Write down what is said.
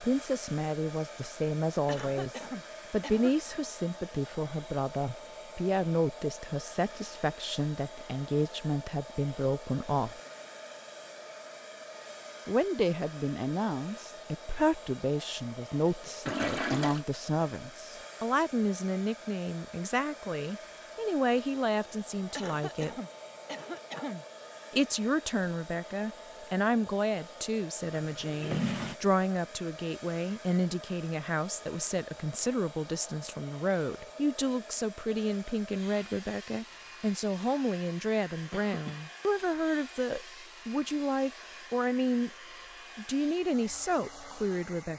Princess Mary was the same as always, but beneath her sympathy for her brother, Pierre noticed her satisfaction that the engagement had been broken off. When they had been announced, a perturbation was noticeable among the servants. "Aladdin isn't a nickname, exactly. Anyway, he laughed and seemed to like it." "It's your turn, Rebecca, and I'm glad, too," said Emma Jane, drawing up to a gateway and indicating a house that was set a considerable distance from the road. "You do look so pretty in pink and red, Rebecca, and so homely in drab and brown. You ever heard of the... would you like... or I mean... do you need any soap?" queried Rebecca.